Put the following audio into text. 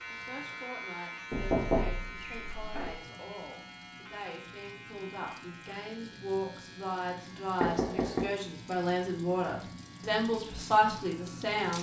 The first fortnight takes place between holidays for all, the days being filled up with games, walks, rides, drives, and excursions by land and water. Resembles precisely the sound